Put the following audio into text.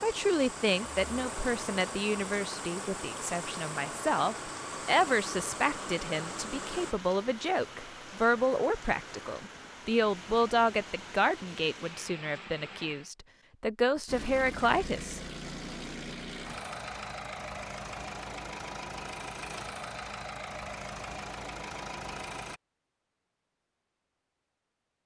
I truly think that no person at the university, with the exception of myself, ever suspected him to be capable of a joke, verbal or practical. The old bulldog at the garden gate would sooner have been accused. The ghost of Heraclitus.